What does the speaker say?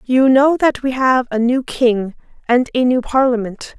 You know that we have a new king and a new parliament.